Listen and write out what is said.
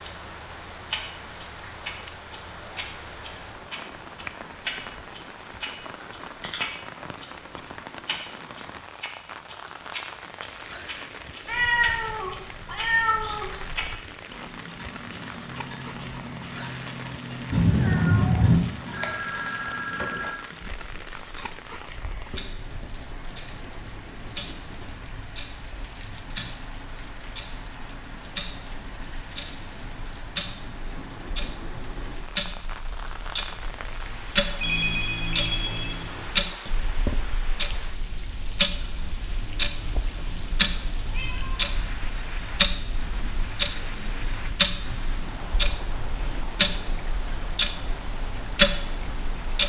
(no speech)